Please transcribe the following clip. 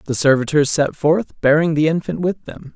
The servitors set forth, bearing the infant with them.